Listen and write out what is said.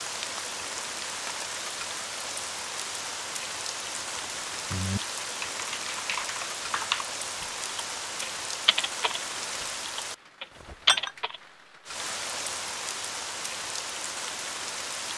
(no speech)